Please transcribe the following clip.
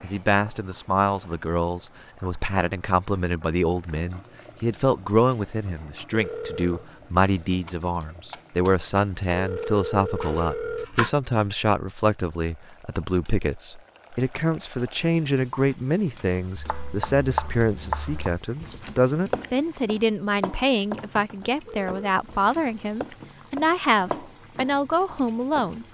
As he basked in the smiles of the girls and was patted and complimented by the old men, he had felt growing within him the strength to do mighty deeds of arms. They were a sun-tanned, philosophical lot, who sometimes shot reflectively at the blue pickets. It accounts for the change in a great many things, the sad disappearance of sea captains, doesn't it? Ben said he didn't mind paying if I could get there without bothering him. And I have. And I'll go home alone.